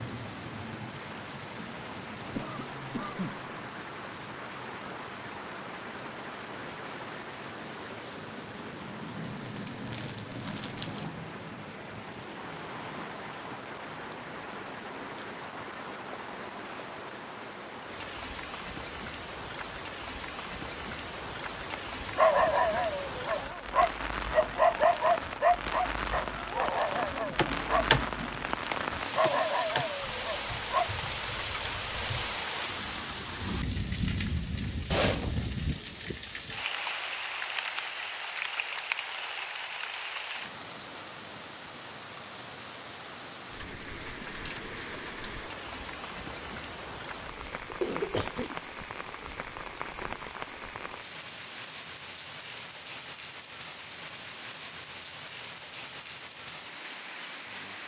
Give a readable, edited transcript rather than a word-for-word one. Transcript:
(no speech)